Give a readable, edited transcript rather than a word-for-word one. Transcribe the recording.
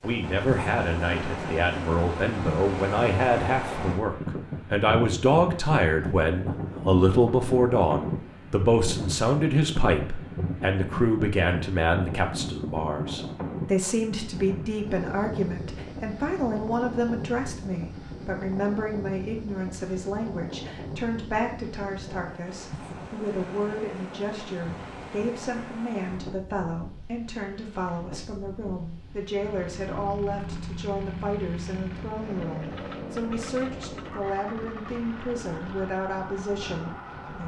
We never had a night at the Admiral Benbow when I had half the work, and I was dog-tired when, a little before dawn, the boatswain sounded his pipe, and the crew began to man the capstan bars. They seemed to be deep in argument, and finally one of them addressed me, but remembering my ignorance of his language, turned back to Aristarchus, who with a word and a gesture gave some command to the fellow, and turned to follow us from the room. The jailers had all left to join the fighters in the throne room, so we searched the labyrinthine prison without opposition.